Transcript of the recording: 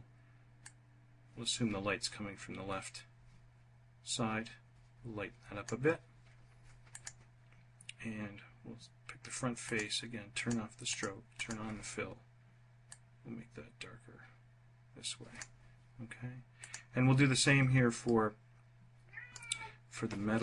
We'll assume the light's coming from the left side. We'll lighten that up a bit. And we'll pick the front face again, turn off the stroke, turn on the fill. We'll make that darker this way. Okay? And we'll do the same here for the metal.